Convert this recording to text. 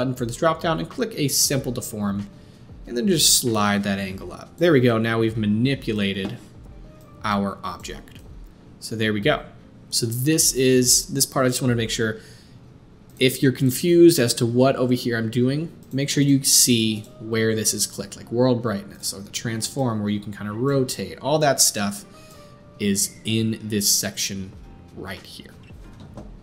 button for this drop down and click a simple deform, and then just slide that angle up. There we go. Now we've manipulated our object. So there we go. So this part I just wanted to make sure, if you're confused as to what over here I'm doing, make sure you see where this is clicked, like world brightness or the transform where you can kind of rotate. All that stuff is in this section right here.